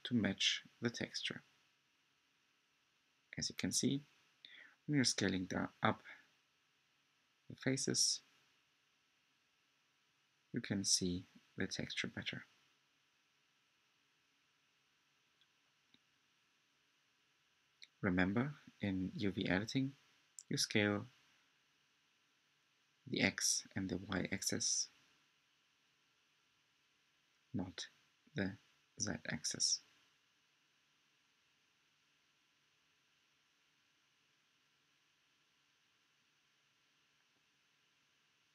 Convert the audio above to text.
to match the texture. As you can see, we are scaling up the faces. You can see the texture better. Remember, in UV editing, you scale the X and the Y axis, not the Z axis.